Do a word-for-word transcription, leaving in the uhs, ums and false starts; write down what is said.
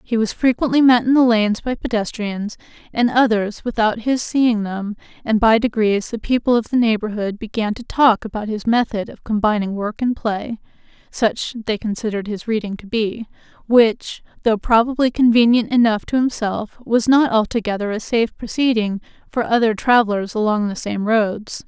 He was frequently met in the lanes by pedestrians and others without his seeing them, and by degrees the people of the neighborhood began to talk about his method of combining work and play, such they considered his reading to be, which, though probably convenient enough to himself, was not altogether a safe proceeding for other travelers along the same roads.